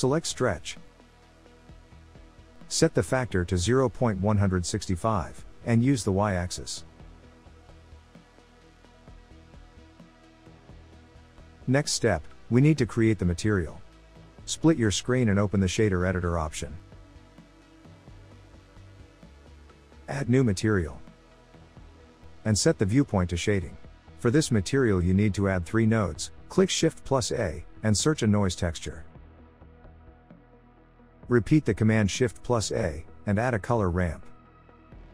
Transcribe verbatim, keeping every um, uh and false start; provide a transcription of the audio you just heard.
Select stretch. Set the factor to zero point one six five, and use the y-axis. Next step, we need to create the material. Split your screen and open the shader editor option. Add new material. And set the viewpoint to shading. For this material you need to add three nodes, click Shift plus A, and search a noise texture. Repeat the command Shift plus A, and add a color ramp.